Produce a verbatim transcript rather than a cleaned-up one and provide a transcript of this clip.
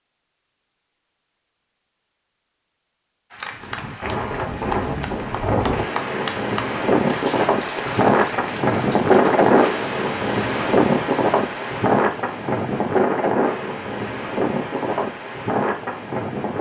(no speech)